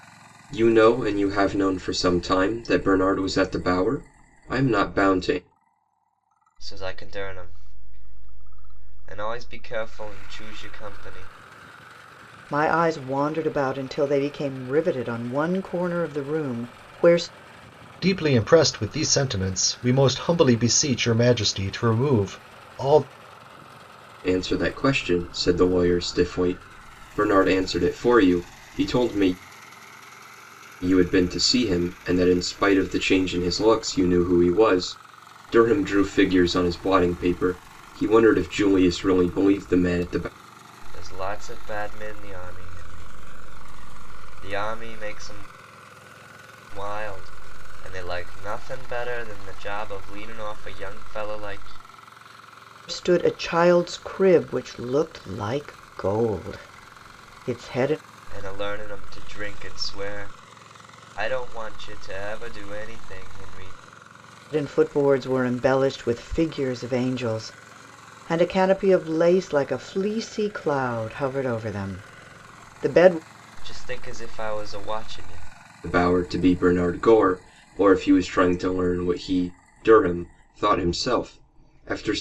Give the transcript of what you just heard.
You know, and you have known for some time, that Bernard was at the Bower? I am not bound to... Says I can darn him. And always be careful and choose your company. My eyes wandered about until they became riveted on one corner of the room, where... Deeply impressed with these sentiments, we most humbly beseech your Majesty to remove all... Answer that question, said the lawyer stiffly. Bernard answered it for you. He told me you had been to see him, and that in spite of the change in his looks you knew who he was. Durham drew figures on his blotting paper. He wondered if Julius really believed the man at the back. There's lots of bad men in the army. The army makes them wild, and they like nothing better than the job of leading off a young fellow like you. Stood a child's crib which looked like gold. It's headed... And a learning them to drink and swear. I don't want you to ever do anything, Henry. And footboards were embellished with figures of angels, and a canopy of lace like a fleecy cloud hovered over them. The bed... Just think as if I was a-watching you. The Bower to be Bernard Gore, or if he was trying to learn what he, Durham, thought himself. After